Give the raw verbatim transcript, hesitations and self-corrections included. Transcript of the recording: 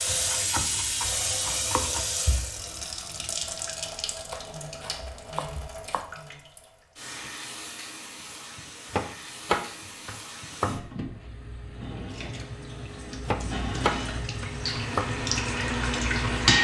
(no speech)